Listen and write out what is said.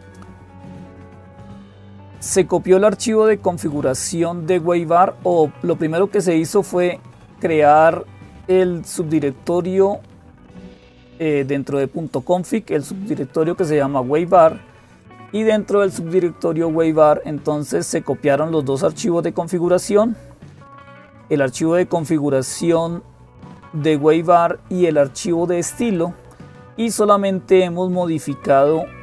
Se copió el archivo de configuración de Wayvar, o lo primero que se hizo fue crear el subdirectorio dentro de .config, el subdirectorio que se llama Wayvar, y dentro del subdirectorio Wayvar entonces se copiaron los dos archivos de configuración, el archivo de configuración de Wayvar y el archivo de estilo, y solamente hemos modificado